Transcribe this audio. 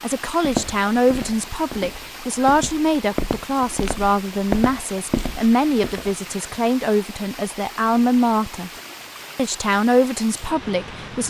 As a college town, Overton's public was largely made up of the classes rather than the masses, and many of the visitors claimed Overton as their alma mater. College town, Overton's public was